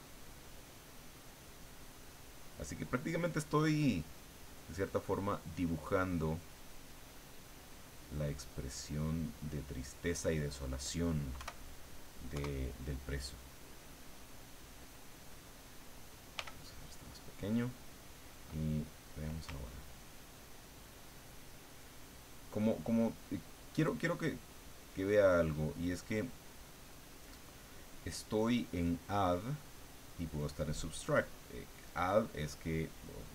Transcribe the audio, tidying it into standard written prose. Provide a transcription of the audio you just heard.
Así que prácticamente estoy, de cierta forma, dibujando la expresión de tristeza y desolación del preso. Vamos a hacer esto más pequeño y veamos ahora. Quiero que vea algo, y es que estoy en add y puedo estar en subtract. Add es que